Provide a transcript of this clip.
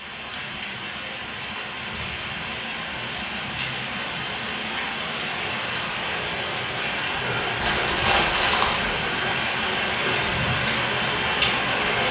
(no speech)